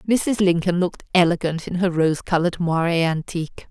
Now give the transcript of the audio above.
Mrs. Lincoln looked elegant in her rose-coloured moiré antique.